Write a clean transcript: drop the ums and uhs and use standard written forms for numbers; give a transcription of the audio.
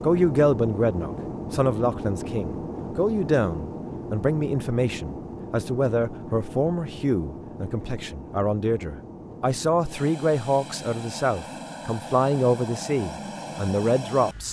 Go you Gelban Grednog, son of Lachlan's king, go you down, and bring me information as to whether her former hue and complexion are on Deirdre. I saw 3 grey hawks out of the south come flying over the sea, and the red drops